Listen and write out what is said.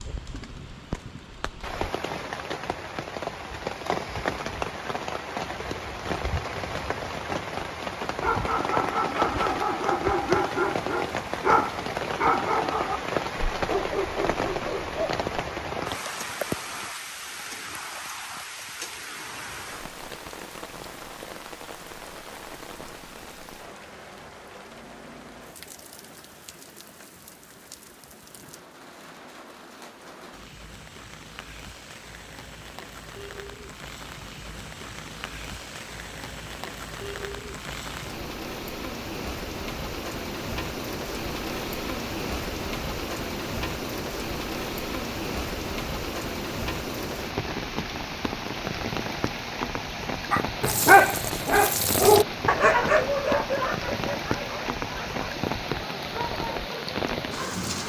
(no speech)